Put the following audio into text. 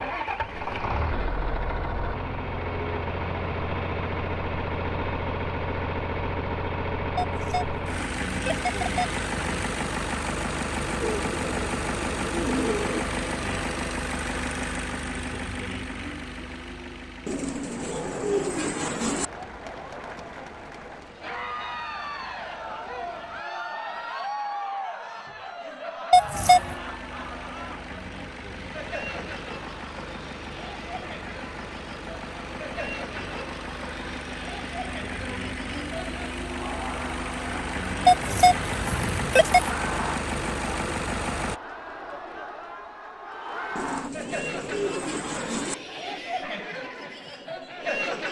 (no speech)